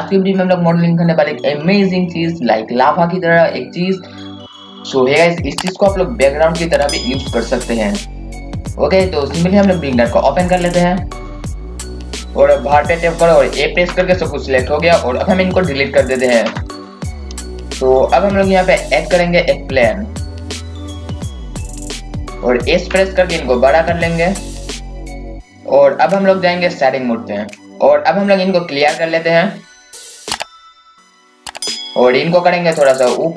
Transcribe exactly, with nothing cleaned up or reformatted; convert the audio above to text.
आज की वीडियो में हम लोग मॉडलिंग करने वाले एक अमेजिंग चीज लाइक लावा की तरह एक चीज। सो है गाइस, इस चीज को आप लोग बैकग्राउंड की तरह भी यूज कर सकते हैं। ओके, तो सिंपली हम लोग ब्लेंडर को ओपन कर लेते हैं और बाहर पे टैप करो और ए प्रेस करके सब कुछ सिलेक्ट हो गया और अब हम इनको डिलीट कर देते हैं। तो अब हम लोग यहाँ पे ऐड करेंगे एक प्लेन और एस प्रेस करके इनको बड़ा कर लेंगे और अब हम लोग जाएंगे शेडिंग मोड पे और अब हम लोग इनको क्लियर कर लेते हैं और इनको करेंगे थोड़ा सा ऊपर